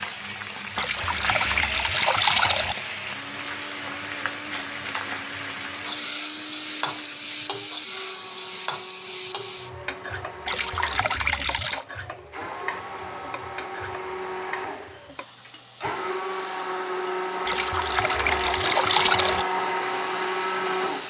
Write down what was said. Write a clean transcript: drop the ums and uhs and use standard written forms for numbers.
(no speech)